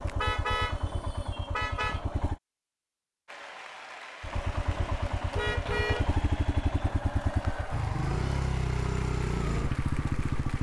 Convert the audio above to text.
(no speech)